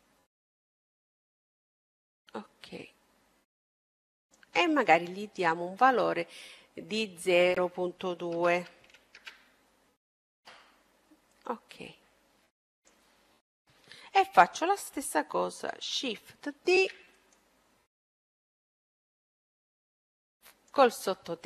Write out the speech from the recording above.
Ok. E magari gli diamo un valore di 0.2. Ok. E faccio la stessa cosa, Shift D col sottotesto.